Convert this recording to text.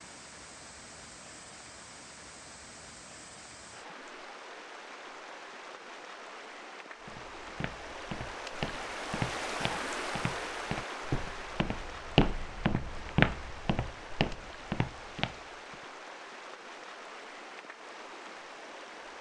(no speech)